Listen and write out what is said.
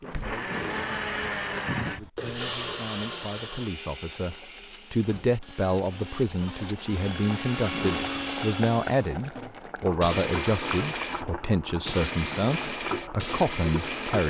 By the police officer to the death bell of the prison to which he had been conducted was now added, or rather adjusted, portentous circumstance, a coffin carried